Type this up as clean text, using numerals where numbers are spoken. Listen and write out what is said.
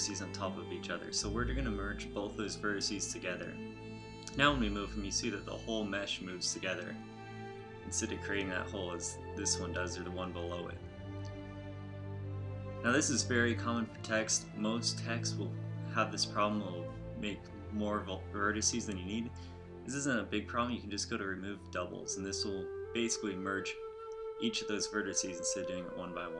on top of each other. So we're going to merge both those vertices together. Now when we move them, you see that the whole mesh moves together instead of creating that hole as this one does or the one below it. Now this is very common for text. Most text will have this problem, will make more vertices than you need. This isn't a big problem. You can just go to remove doubles and this will basically merge each of those vertices instead of doing it one by one.